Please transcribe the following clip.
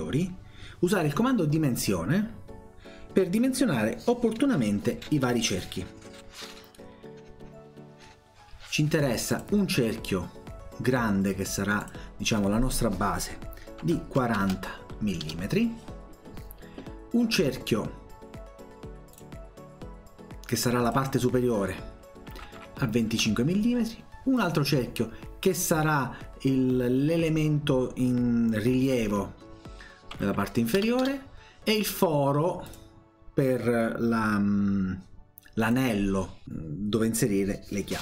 usare il comando dimensione per dimensionare opportunamente i vari cerchi. Ci interessa un cerchio grande che sarà, diciamo, la nostra base di 40 mm, un cerchio che sarà la parte superiore a 25 mm, un altro cerchio che sarà l'elemento in rilievo della parte inferiore e il foro per l'anello dove inserire le chiavi.